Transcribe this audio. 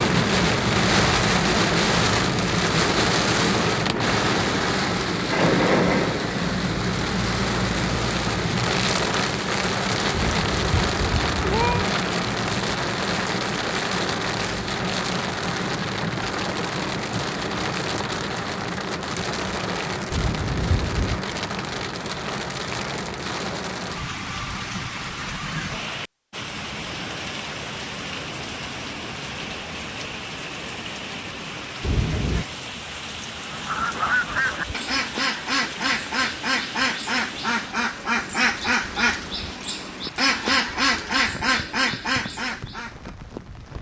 (no speech)